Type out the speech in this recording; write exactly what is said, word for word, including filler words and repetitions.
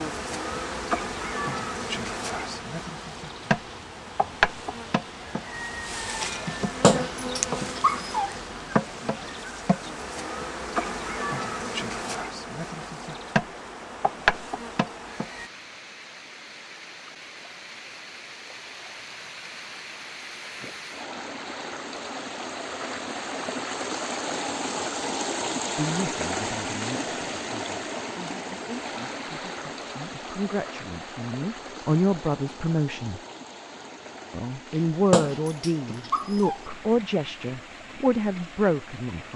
Congratulate you on your brother's promotion. In word or deed, look or gesture would have broken my heart.